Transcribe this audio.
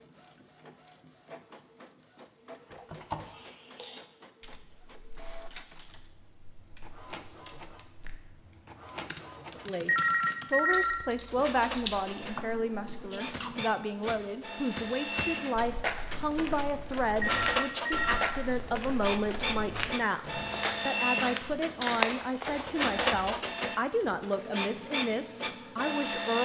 Lace. Shoulders placed well back in the body and fairly muscular without being loaded. Whose wasted life hung by a thread which the accident of a moment might snap. But as I put it on, I said to myself, I do not look amiss in this. I wish Earl